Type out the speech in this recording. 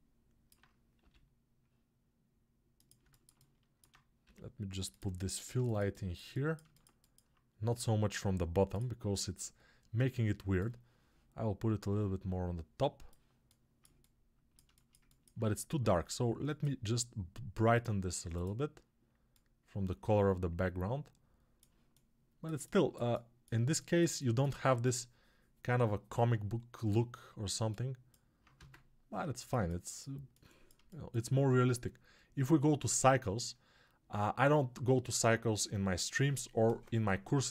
Let me just put this fill light in here. Not so much from the bottom, because it's making it weird. I will put it a little bit more on the top. But it's too dark, so let me just brighten this a little bit from the color of the background. But it's still, in this case, you don't have this kind of a comic book look or something. But it's fine, it's, you know, it's more realistic. If we go to cycles, I don't go to cycles in my streams or in my courses